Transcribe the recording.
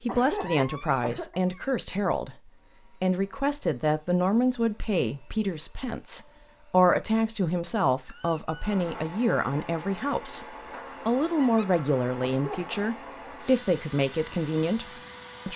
He blessed the enterprise and cursed Harold, and requested that the Normans would pay Peter's pence, or a tax to himself of a penny a year on every house, a little more regularly in future, if they could make it convenient.